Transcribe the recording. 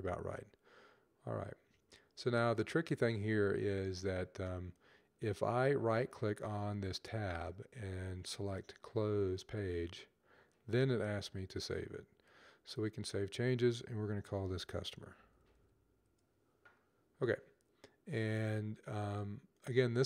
about right. All right. So now the tricky thing here is that if I right-click on this tab and select Close Page, then it asks me to save it. So we can save changes, and we're going to call this Customer. Okay. And again, this